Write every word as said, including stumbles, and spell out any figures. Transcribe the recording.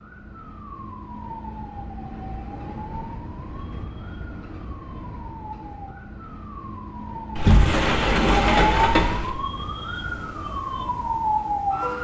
(no speech)